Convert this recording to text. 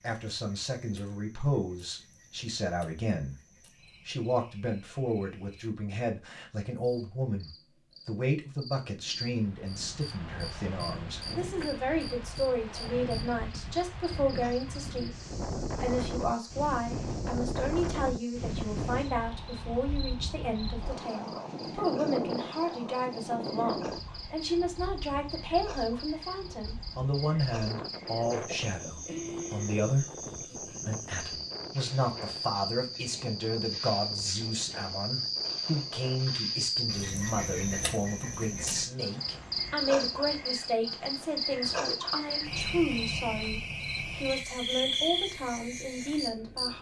After some seconds of repose, she set out again. She walked bent forward with drooping head like an old woman. The weight of the bucket strained and stiffened her thin arms. This is a very good story to read at night, just before going to sleep. And if you ask why, I must only tell you that you will find out before you reach the end of the tale. Poor woman can hardly drag herself along, and she must now drag the pail home from the fountain. On the one hand, all shadow. On the other, an atom. Was not the father of Iskander the god Zeus Ammon, who came to Iskander's mother in the form of a great snake? I made a great mistake and said things for which I am truly sorry. He was to have learned all the towns in Zealand by